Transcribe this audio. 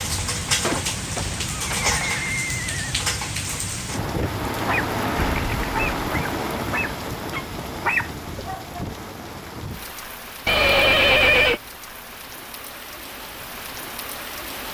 (no speech)